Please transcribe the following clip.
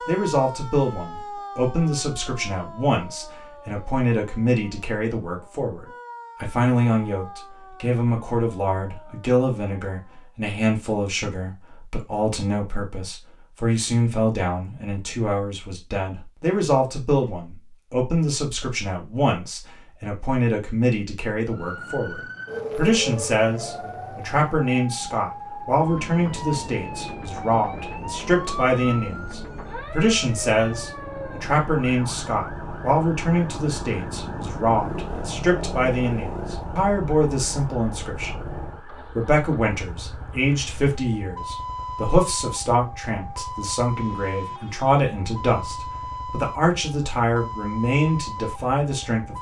They resolved to build one, opened the subscription at once, and appointed a committee to carry the work forward. I finally unyoked, gave him a quart of lard, a gill of vinegar, and a handful of sugar, but all to no purpose, for he soon fell down, and in 2 hours was dead. They resolved to build one, opened the subscription at once, and appointed a committee to carry the work forward. Tradition says, a trapper named Scott, while returning to the States, was robbed and stripped by the Indians. Tradition says, a trapper named Scott, while returning to the States, was robbed and stripped by the Indians. The pyre bore this simple inscription: Rebecca Winters, aged 50 years. The hoofs of stock tramped the sunken grave and trod it into dust, but the arch of the tire remained to defy the strength of